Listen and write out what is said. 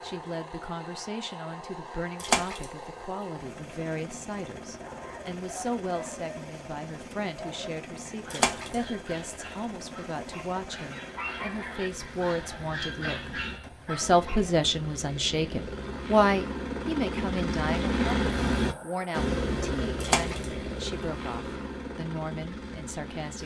She led the conversation on to the burning topic of the quality of various ciders, and was so well segmented by her friend who shared her secret that her guests almost forgot to watch her, and her face wore its wonted look. Her self-possession was unshaken. Why, he may come in dying of hunger, worn out with fatigue, and she broke off. The Norman, in sarcastic